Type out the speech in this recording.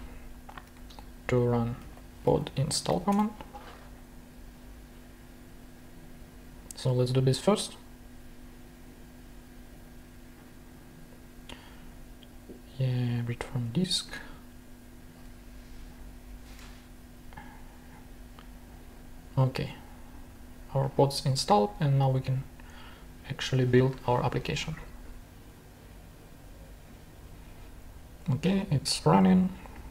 to run pod install command. So let's do this first. Yeah, read from disk. Okay, our pod's installed, and now we can actually build our application. Okay, it's running.